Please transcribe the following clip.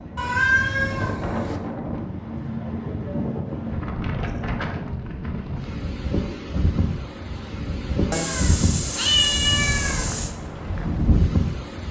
(no speech)